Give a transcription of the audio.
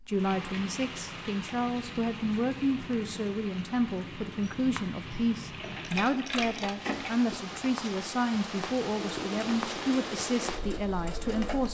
July 26, King Charles, who had been working through Sir William Temple for the conclusion of peace, now declared that, unless a treaty was signed before August 11, he would assist the Allies to enforce